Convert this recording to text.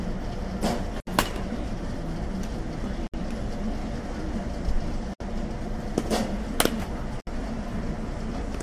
(no speech)